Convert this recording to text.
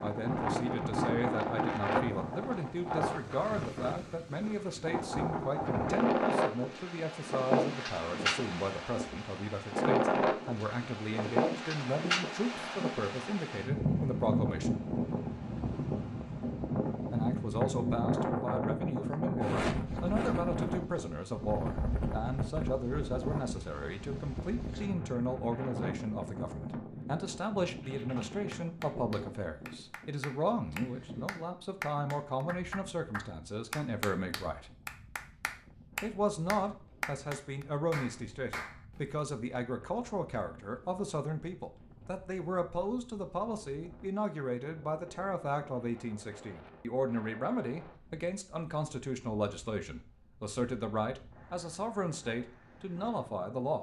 I then proceeded to say that I did not feel at liberty to disregard the fact that many of the states seemed quite content to submit to the exercise of the powers assumed by the President of the United States, and were actively engaged in levying troops for the purpose indicated in the proclamation. An act was also passed to provide revenue from ingots and other relative to prisoners of war, and such others as were necessary to complete the internal organization of the government, and establish the administration of public affairs. It is a wrong which no lapse of time or combination of circumstances can ever make right. It was not, as has been erroneously stated, because of the agricultural character of the Southern people that they were opposed to the policy inaugurated by the Tariff Act of 1816. The ordinary remedy against unconstitutional legislation asserted the right, as a sovereign state, to nullify the law.